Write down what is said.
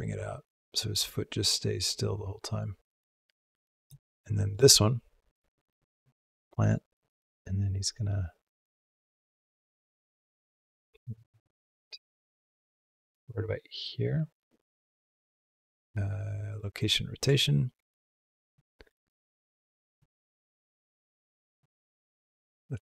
bring it out. So his foot just stays still the whole time. And then this one, plant, and then he's gonna right about here. Location rotation.